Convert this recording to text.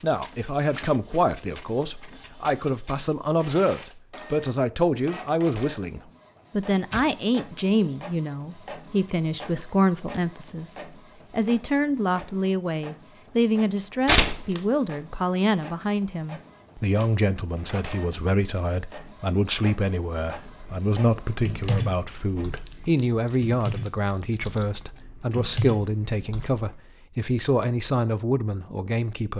Now, if I had come quietly, of course, I could have passed them unobserved. But as I told you, I was whistling. But then I ain't Jamie, you know, he finished with scornful emphasis, as he turned loftily away, leaving a distressed, bewildered Pollyanna behind him. The young gentleman said he was very tired and would sleep anywhere, and was not particular about food. He knew every yard of the ground he traversed, and was skilled in taking cover, if he saw any sign of woodman or gamekeeper.